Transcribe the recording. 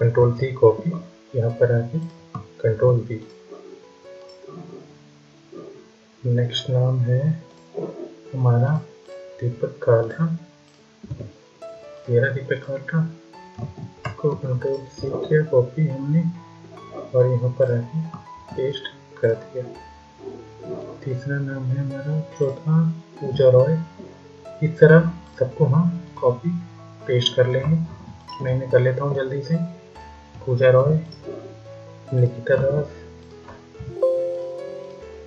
Control T copy, यहाँ पर आके कंट्रोल वी। नेक्स्ट नाम है हमारा दीपक काल्रा, मेरा दीपक काल्रा को कंट्रोल सी किया, कॉपी हमने और यहाँ पर आके पेस्ट कर दिया। तीसरा नाम है हमारा चौथा पूजा रॉय। इस तरह सबको हम कॉपी पेस्ट कर लेंगे। मैं कर लेता हूँ जल्दी से। पूजा रॉय, निकिता दास,